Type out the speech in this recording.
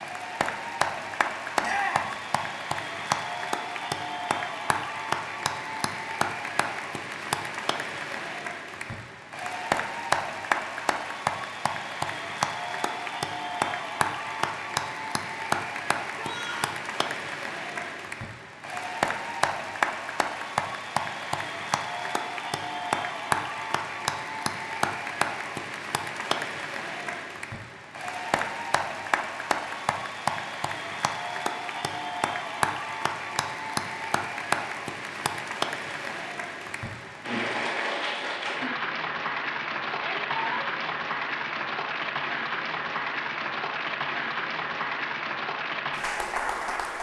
(no speech)